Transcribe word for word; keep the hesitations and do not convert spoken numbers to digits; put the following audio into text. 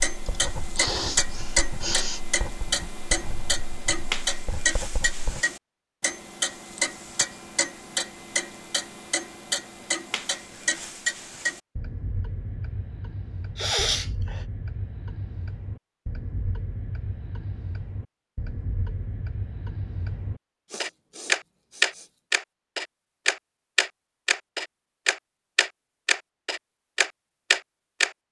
(no speech)